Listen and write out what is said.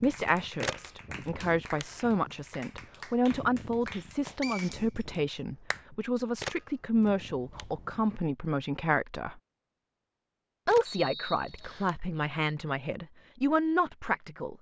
Mr. Ashurst, encouraged by so much assent, went on to unfold his system of interpretation, which was of a strictly commercial or company-promoting character. "Elsie," I cried, clapping my hand to my head, "you are not practical.